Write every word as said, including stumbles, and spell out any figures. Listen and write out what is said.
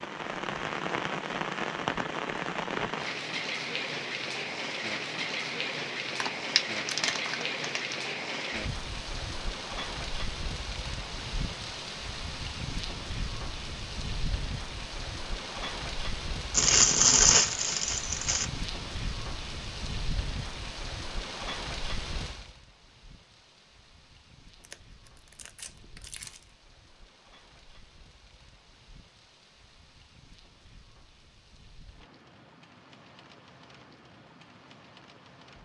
(no speech)